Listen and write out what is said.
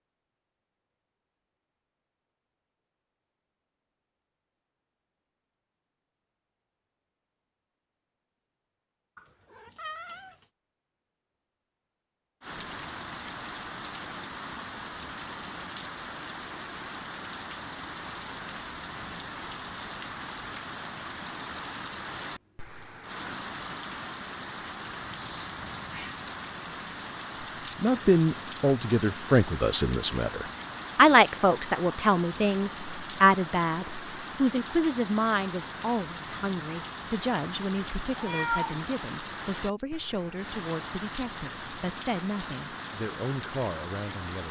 Not been altogether frank with us in this matter. I like folks that will tell me things, added Bab, whose inquisitive mind was always hungry to judge when these particulars had been given, looked over his shoulder towards the detective, but said nothing. Their own car around on the other